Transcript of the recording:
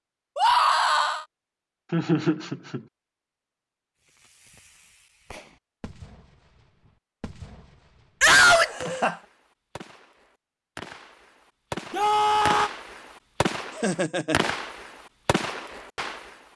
No!